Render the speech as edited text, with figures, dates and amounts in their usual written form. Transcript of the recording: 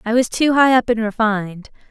I was too high up and refined,